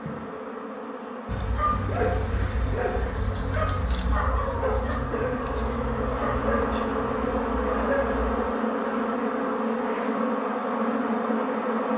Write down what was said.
(no speech)